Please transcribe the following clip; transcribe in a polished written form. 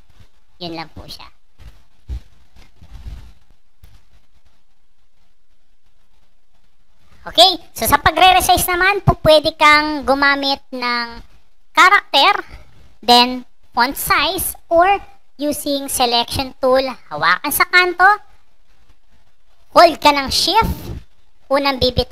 Yun lang po siya. Okay, so sa pagre-resize naman, pwede kang gumamit ng character, then font size, or using selection tool, hawakan sa kanto, hold ka ng shift, unang bibitaw